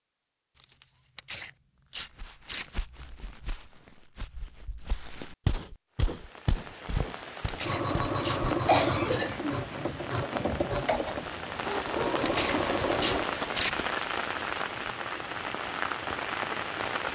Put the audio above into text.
(no speech)